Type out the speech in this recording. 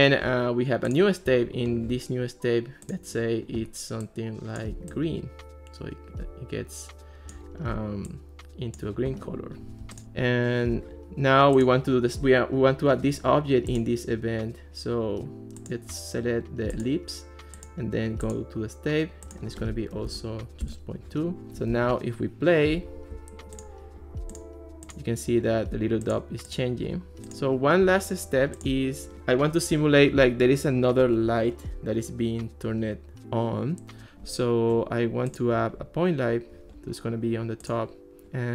And we have a new step. In this new step, let's say it's something like green, so it gets into a green color. And now we want to do this. We want to add this object in this event. So let's select the ellipse and then go to the step, and it's going to be also just 0.2. So now if we play, you can see that the little dot is changing. So one last step is I want to simulate like there is another light that is being turned on. So I want to add a point light that's going to be on the top.